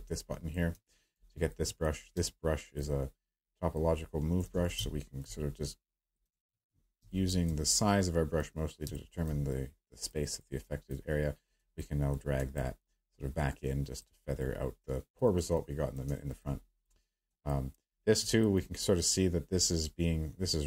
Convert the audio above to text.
this button here to get this brush. This brush is a topological move brush, so we can sort of just using the size of our brush mostly to determine the space of the affected area. We can now drag that sort of back in just to feather out the poor result we got in the front. This too, we can sort of see that this is